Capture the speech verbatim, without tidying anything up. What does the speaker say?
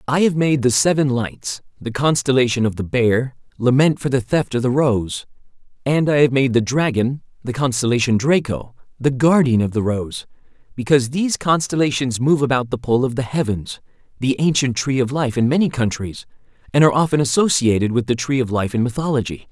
I have made the seven lights, the constellation of the bear, lament for the theft of the rose. And I have made the dragon, the constellation Draco, the guardian of the rose, because these constellations move about the pole of the heavens, the ancient tree of life in many countries, and are often associated with the tree of life in mythology.